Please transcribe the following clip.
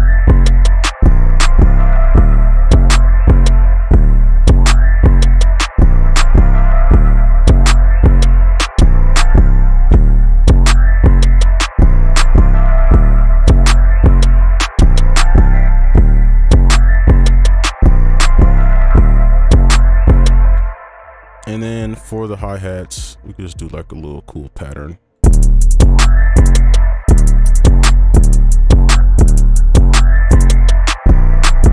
And then for the hi-hats, we can just do like a little cool pattern.